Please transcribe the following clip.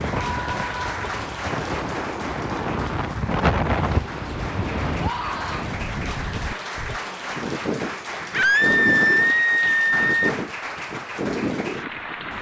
(no speech)